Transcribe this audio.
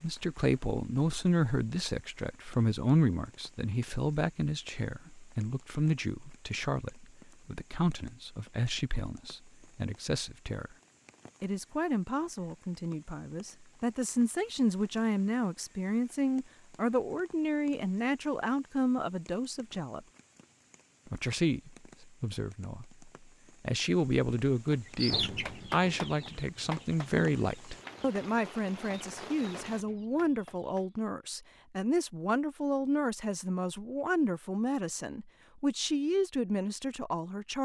Mr. Claypole no sooner heard this extract from his own remarks than he fell back in his chair and looked from the Jew to Charlotte with a countenance of ashy paleness and excessive terror. "It is quite impossible," continued Pybus, "that the sensations which I am now experiencing are the ordinary and natural outcome of a dose of jalap." "But you see," observed Noah, "as she will be able to do a good deal, I should like to take something very light." "Oh, that my friend Francis Hughes has a wonderful old nurse, and this wonderful old nurse has the most wonderful medicine, which she used to administer to all her charges.